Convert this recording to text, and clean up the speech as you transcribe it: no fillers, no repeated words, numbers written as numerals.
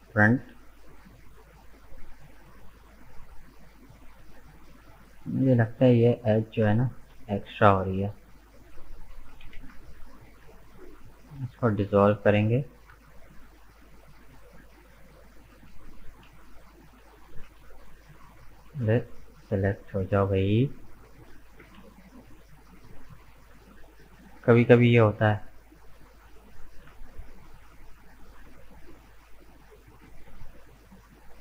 front, मुझे लगता है ये एज जो है ना एक्स्ट्रा हो रही है, इसको डिसॉल्व करेंगे। सेलेक्ट हो जाओ भाई। कभी कभी ये होता है।